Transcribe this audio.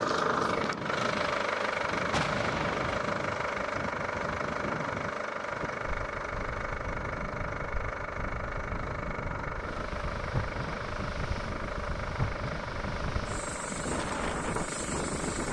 (no speech)